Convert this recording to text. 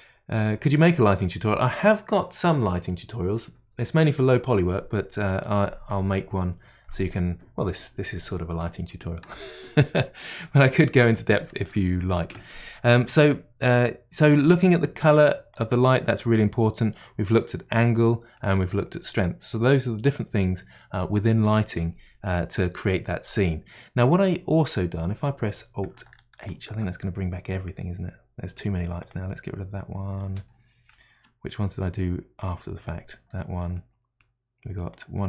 Could you make a lighting tutorial? I have got some lighting tutorials. It's mainly for low poly work, but I'll make one so you can, well, this is sort of a lighting tutorial. But I could go into depth if you like. So looking at the color of the light, that's really important. We've looked at angle and we've looked at strength. So those are the different things within lighting to create that scene. Now what I also done, if I press Alt H, I think that's going to bring back everything, isn't it? There's too many lights now. Let's get rid of that one. Which ones did I do after the fact? That one. We got one